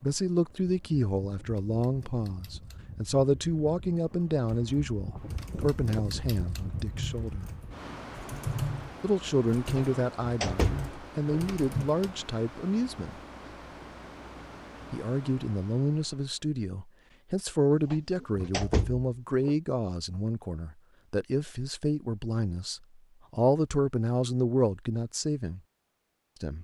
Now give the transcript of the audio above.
Bessie looked through the keyhole after a long pause and saw the two walking up and down as usual, Torpenhow's hand on Dick's shoulder. Little children came to that eye doctor, and they needed large-type amusement. He argued in the loneliness of his studio, henceforward to be decorated with a film of gray gauze in one corner, that if his fate were blindness, all the Torpenhows in the world could not save him.